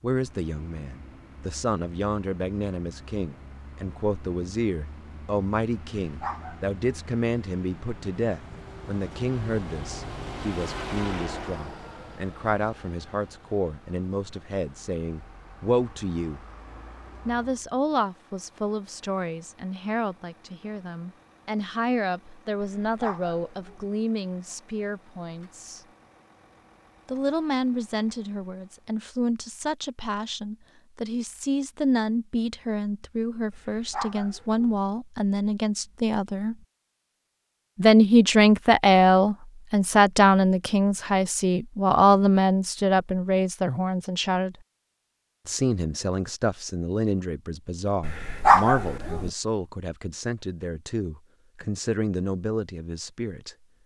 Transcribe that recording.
"Where is the young man, the son of yonder magnanimous king?" And quoth the wazir, "O mighty king, thou didst command him be put to death." When the king heard this, he was cruelly distraught, and cried out from his heart's core and inmost of head, saying, "Woe to you!" Now this Olaf was full of stories, and Harald liked to hear them. And higher up there was another row of gleaming spear points. The little man resented her words and flew into such a passion that he seized the nun, beat her, and threw her first against one wall and then against the other. Then he drank the ale and sat down in the king's high seat, while all the men stood up and raised their horns and shouted. Seen him selling stuffs in the linen draper's bazaar, marveled how his soul could have consented thereto, considering the nobility of his spirit.